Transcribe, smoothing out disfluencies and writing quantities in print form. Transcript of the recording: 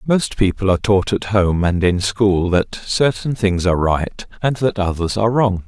Most people are taught at home and in school that certain things are right and that others are wrong.